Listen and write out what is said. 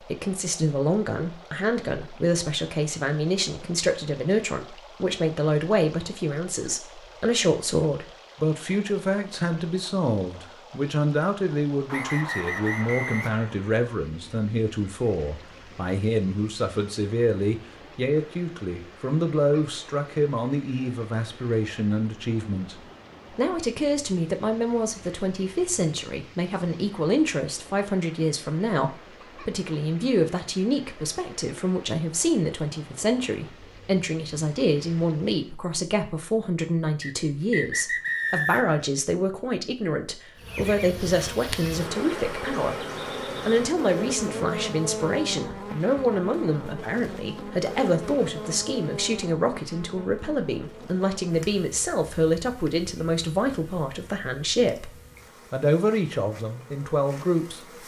It consisted of a long gun, a handgun, with a special case of ammunition constructed of inertron, which made the load weigh but a few ounces, and a short sword. But future facts had to be solved, which undoubtedly would be treated with more comparative reverence than heretofore by him who suffered severely, yea acutely, from the blow struck him on the eve of aspiration and achievement. Now it occurs to me that my memoirs of the 25th century may have an equal interest 500 years from now, particularly in view of that unique perspective from which I have seen the 25th century, entering it as I did in one leap across a gap of 492 years. Of barrages they were quite ignorant, although they possessed weapons of terrific power, and until my recent flash of inspiration, no one among them, apparently, had ever thought of the scheme of shooting a rocket into a repeller beam, and letting the beam itself hurl it upward into the most vital part of the Han ship. And over each of them, in 12 groups,